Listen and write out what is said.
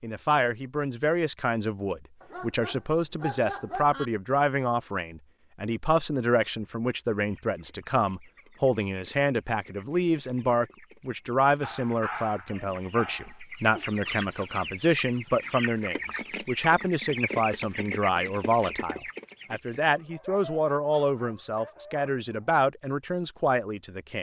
In a fire, he burns various kinds of wood, which are supposed to possess the property of driving off rain, and he puffs in the direction from which the rain threatens to come, holding in his hand a packet of leaves and bark which derive a similar cloud-compelling virtue, not from their chemical composition, but from their names, which happen to signify something dry or volatile. After that, he throws water all over himself, scatters it about, and returns quietly to the camp.